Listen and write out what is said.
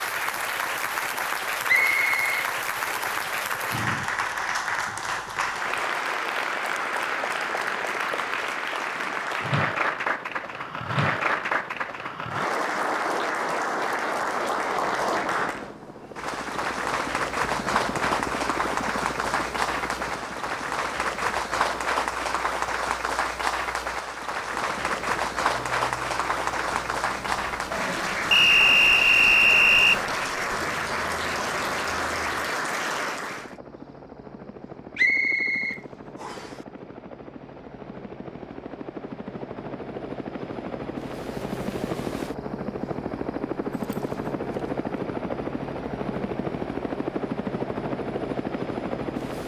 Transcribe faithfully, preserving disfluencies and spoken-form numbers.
(no speech)